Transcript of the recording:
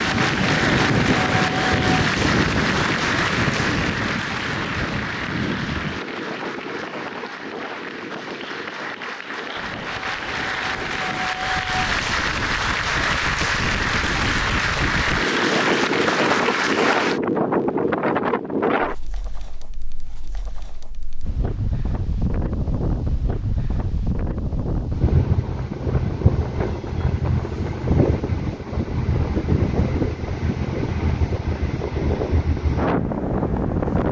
(no speech)